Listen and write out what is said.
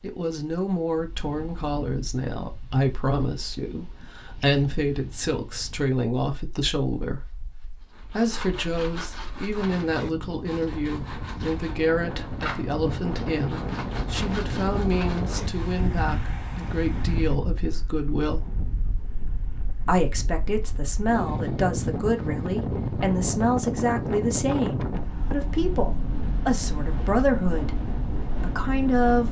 It was no more torn collars now, I promise you, and faded silks trailing off at the shoulder. As for Joe's, even in that little interview in the garret at the Elephant Inn, she had found means to win back a great deal of his goodwill. "I expect it's the smell that does the good, really, and the smell's exactly the same, but of people, a sort of brotherhood, a kind of